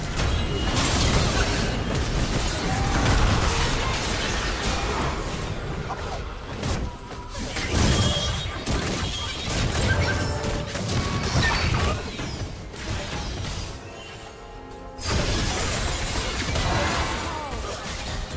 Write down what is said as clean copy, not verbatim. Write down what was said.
(no speech)